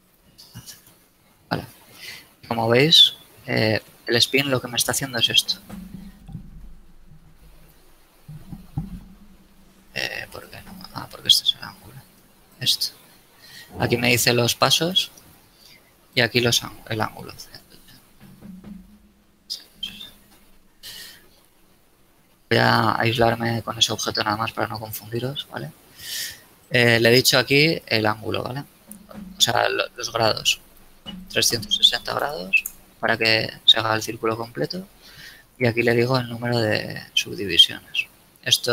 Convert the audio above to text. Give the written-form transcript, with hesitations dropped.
Vale. Como veis, el spin lo que me está haciendo es esto. ¿Por qué no? Ah, porque este es el ángulo. Esto. Aquí me dice los pasos y aquí el ángulo. Voy a aislarme con ese objeto nada más para no confundiros, ¿vale? Le he dicho aquí el ángulo, ¿vale? O sea, los grados. 360 grados para que se haga el círculo completo. Y aquí le digo el número de subdivisiones. Esto